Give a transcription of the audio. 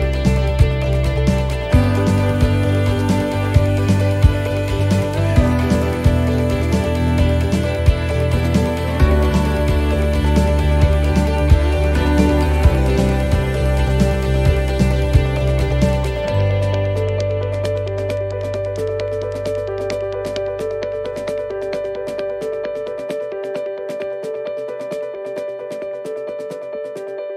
(no speech)